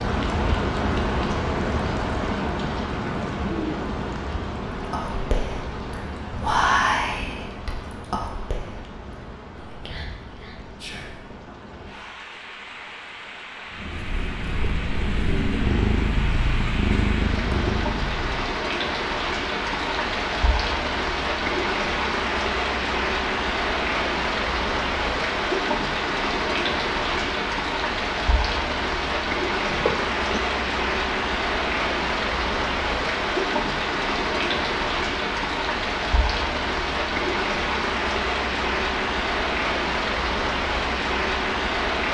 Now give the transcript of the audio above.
(no speech)